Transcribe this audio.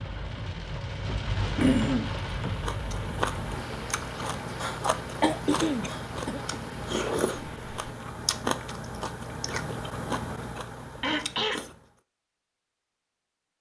(no speech)